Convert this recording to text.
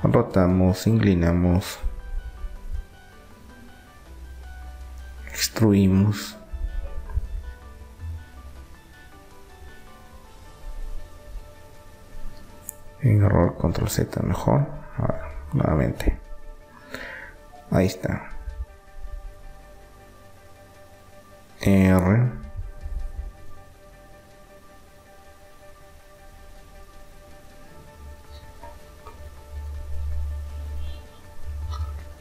rotamos, inclinamos, extruimos. Error, control Z mejor. A ver, nuevamente. Ahí está. R.